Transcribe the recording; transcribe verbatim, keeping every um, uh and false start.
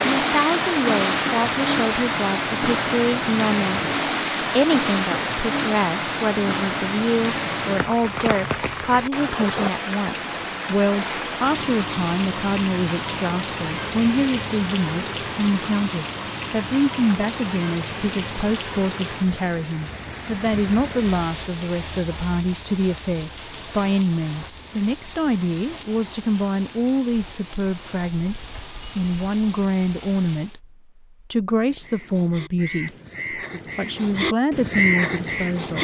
In a thousand ways Walter showed his love of history and romance. Anything that was picturesque, whether it was a view or an old dirk, caught his attention at once. Well, after a time the cardinal is at Strasbourg, when he receives a note from the Countess that brings him back again as quick as post horses can carry him. But that is not the last of the rest of the parties to the affair, by any means. The next idea was to combine all these superb fragments in one grand ornament to grace the form of Beauty, but she was glad the thing was disposed of.